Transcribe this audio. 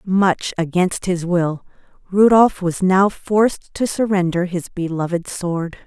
Much against his will, Rudolph was now forced to surrender his beloved sword.